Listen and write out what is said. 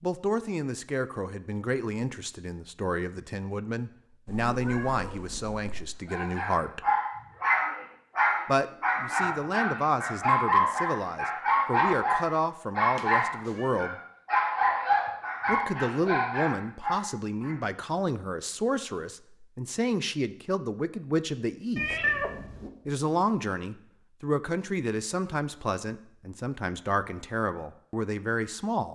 Both Dorothy and the Scarecrow had been greatly interested in the story of the Tin Woodman, and now they knew why he was so anxious to get a new heart. But, you see, the land of Oz has never been civilized, for we are cut off from all the rest of the world. What could the little woman possibly mean by calling her a sorceress and saying she had killed the Wicked Witch of the East? It is a long journey through a country that is sometimes pleasant and sometimes dark and terrible. Were they very small?